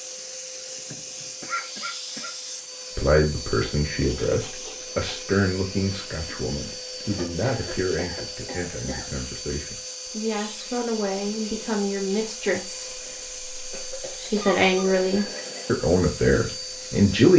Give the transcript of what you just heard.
replied the person she addressed, a stern-looking Scotchwoman, who did not appear anxious to enter into conversation. "Yes, run away and become your mistress," she said angrily. "Your own affairs." And Julie